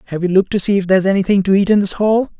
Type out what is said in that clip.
Have you looked to see if there's anything to eat in this hall?